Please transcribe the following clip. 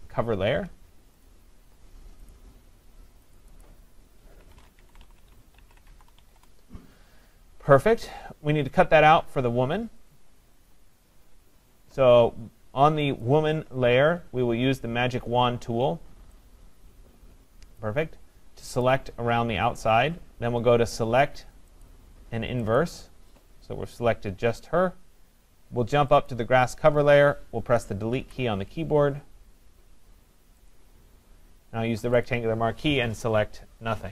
cover layer. Perfect. We need to cut that out for the woman. So on the woman layer, we will use the magic wand tool. Perfect. To select around the outside. Then we'll go to select and inverse. So we've selected just her. We'll jump up to the grass cover layer. We'll press the delete key on the keyboard. And I'll use the rectangular marquee and select nothing.